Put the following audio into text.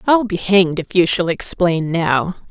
"I'll be hanged if you shall explain now,"